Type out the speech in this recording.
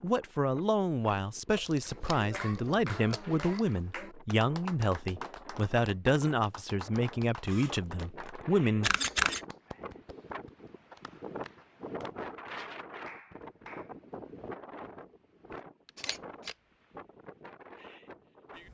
What for a long while specially surprised and delighted him were the women, young and healthy, without a dozen officers making up to each of them. Women